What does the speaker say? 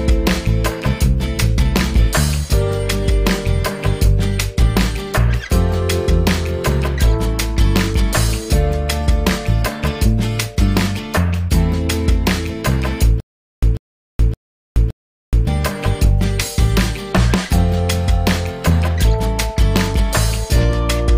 (no speech)